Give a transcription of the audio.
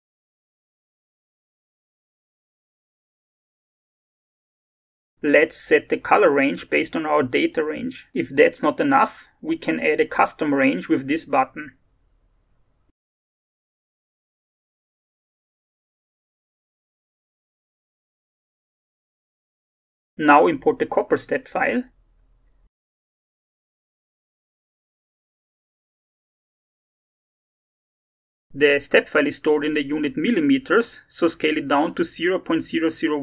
Let's set the color range based on our data range. If that's not enough, we can add a custom range with this button. Now import the CopperStat file. The step file is stored in the unit millimeters, so scale it down to 0.001